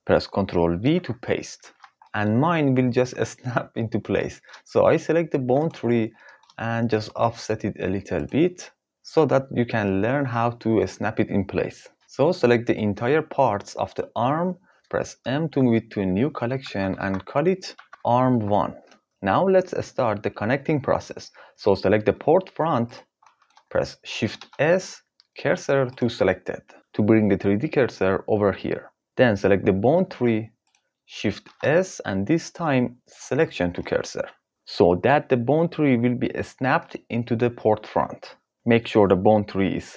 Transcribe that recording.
Press Ctrl V to paste, and mine will just snap into place. So I select the bone tree and just offset it a little bit so that you can learn how to snap it in place. So select the entire parts of the arm, press M to move it to a new collection and call it Arm 1. Now let's start the connecting process. So select the port front, press Shift S, cursor to selected to bring the 3D cursor over here. Then select the bone tree, Shift S, and this time selection to cursor, so that the bone tree will be snapped into the port front. Make sure the bone tree is